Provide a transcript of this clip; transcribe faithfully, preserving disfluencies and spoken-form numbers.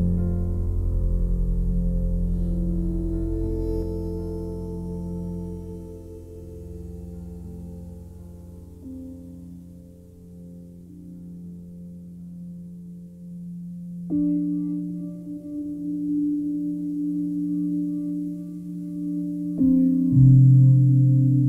(no speech)